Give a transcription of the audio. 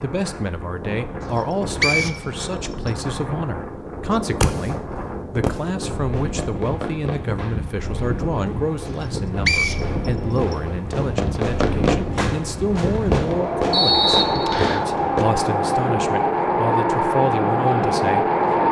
The best men of our day are all striving for such places of honor. Consequently, the class from which the wealthy and the government officials are drawn grows less in number, and lower in intelligence and education, and still more in moral qualities. Parents, lost in astonishment, while the Trifaldi went on to say,